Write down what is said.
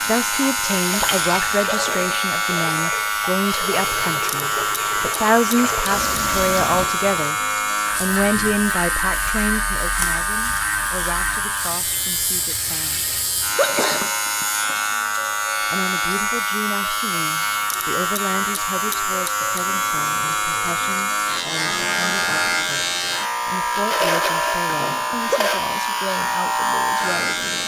Thus he obtained a rough registration of the men going to the up-country, but thousands passed Victoria altogether, and went in by pack train from Okanagan or rafted across from Puget Sound. And on a beautiful June afternoon, the overlanders headed towards the setting sun in a procession following the Canada Oxford, and the Fort Wilson farewell. And the St. Lawrence was laying outwardly as well as inwardly.